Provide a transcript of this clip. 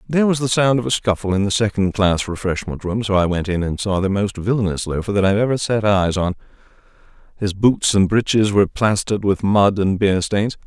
There was the sound of a scuffle in the second-class refreshment room, so I went in and saw the most villainous loafer that I've ever set eyes on. His boots and breeches were plastered with mud and beer stains.